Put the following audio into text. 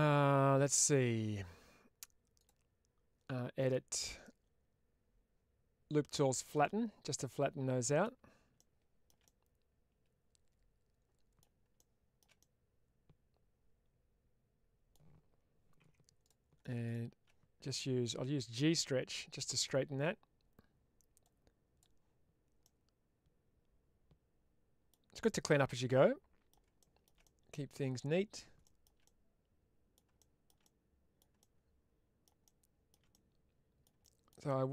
Let's see. Edit. Loop tools flatten, just to flatten those out. And just I'll use G stretch just to straighten that. It's good to clean up as you go. Keep things neat. So